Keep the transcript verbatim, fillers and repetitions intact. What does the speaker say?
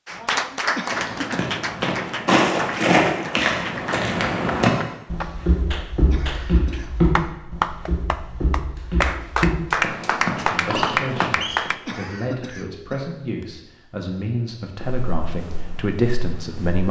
Demonstrations that led to its present use as a means of telegraphing to a distance of many miles.